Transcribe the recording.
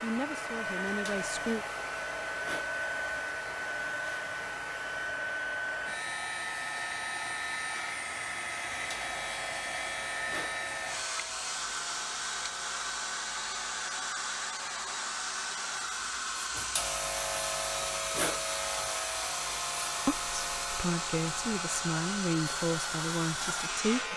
You never saw him anyway screw. Cried Gertie with a smile reinforced by the whitest of teeth.